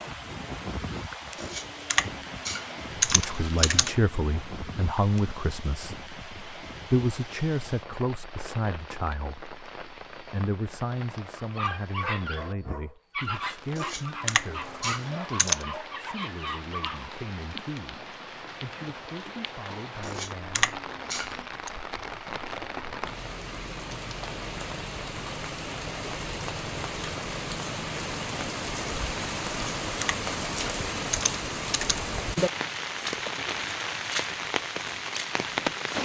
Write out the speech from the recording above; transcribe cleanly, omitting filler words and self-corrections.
which was lighted cheerfully, and hung with Christmas. There was a chair set close beside the child, and there were signs of someone having been there lately. He had scarcely entered when another woman, similarly laden, came in too, and she was closely followed by a man.